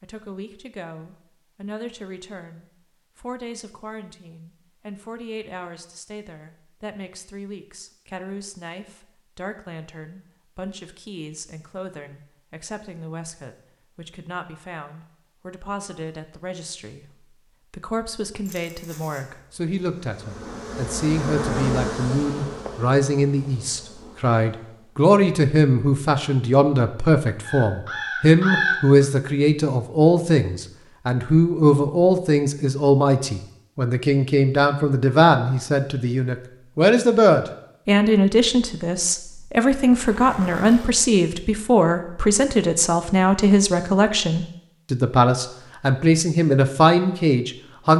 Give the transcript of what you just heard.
I took a week to go, another to return, 4 days of quarantine, and 48 hours to stay there. That makes 3 weeks. Caderousse knife, dark lantern, bunch of keys, and clothing, excepting the waistcoat, which could not be found, were deposited at the registry. The corpse was conveyed to the morgue. So he looked at her, and seeing her to be like the moon rising in the east, cried, "Glory to him who fashioned yonder perfect form, him who is the creator of all things, and who over all things is almighty." When the king came down from the divan, he said to the eunuch, "Where is the bird?" And in addition to this, everything forgotten or unperceived before presented itself now to his recollection. To the palace, and placing him in a fine cage, hung